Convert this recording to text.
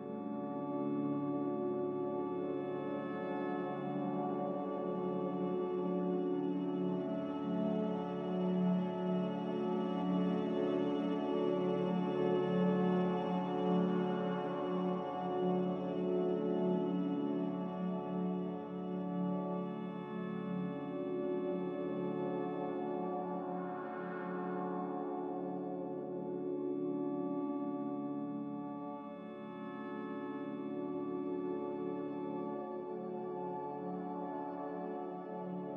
(no speech)